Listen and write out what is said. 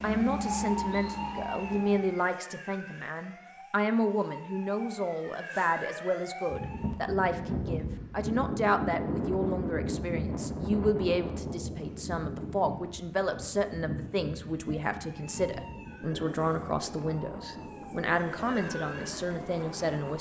I am not a sentimental girl who merely likes to thank a man. I am a woman who knows all of bad as well as good that life can give. I do not doubt that with your longer experience, you will be able to dissipate some of the fog which envelops certain of the things which we have to consider. Curtains were drawn across the windows. When Adam commented on this, Sir Nathaniel said in a whisper,